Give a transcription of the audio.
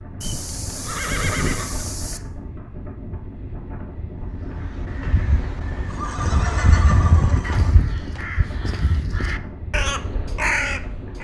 (no speech)